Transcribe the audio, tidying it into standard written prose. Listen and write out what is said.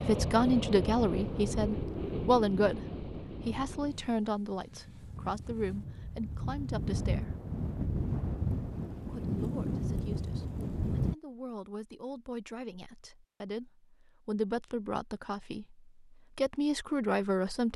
"If it's gone into the gallery," he said, "well and good." He hastily turned on the lights, crossed the room, and climbed up the stair. "Good Lord," said Eustace. "What in the world was the old boy driving at?" He added, when the butler brought the coffee. "Get me a screwdriver or something